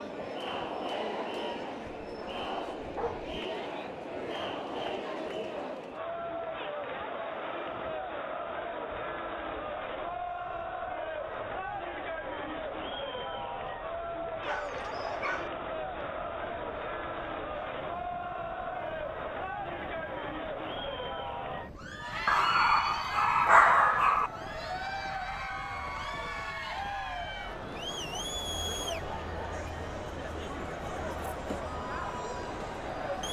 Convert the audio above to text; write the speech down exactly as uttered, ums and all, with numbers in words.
(no speech)